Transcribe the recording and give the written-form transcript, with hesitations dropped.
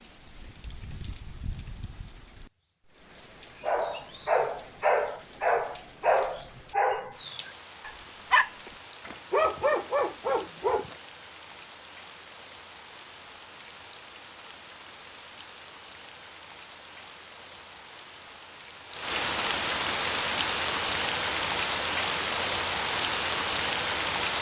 (no speech)